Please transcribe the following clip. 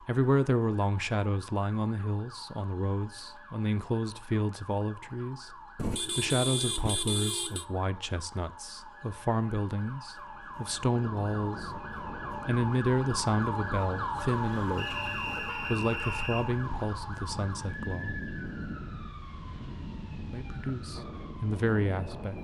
Everywhere there were long shadows lying on the hills, on the roads, on the enclosed fields of olive trees. The shadows of poplars, of wide chestnuts, of farm buildings, of stone walls, and in midair the sound of a bell, thin and alert, was like the throbbing pulse of the sunset glow. They produce, in the very aspect,